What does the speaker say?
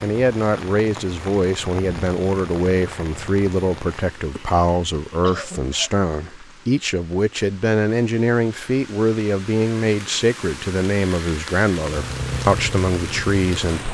and he had not raised his voice when he had been ordered away from 3 little protective piles of earth and stone, each of which had been an engineering feat worthy of being made sacred to the name of his grandmother, couched among the trees and